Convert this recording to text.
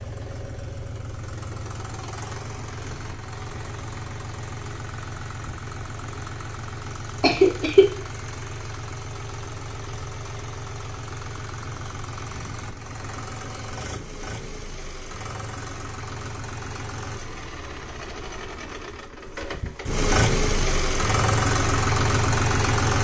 (no speech)